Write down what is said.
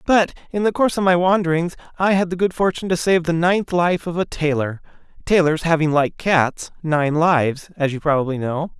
But in the course of my wanderings, I had the good fortune to save the 9th life of a tailor. Tailors, having like cats, 9 lives, as you probably know.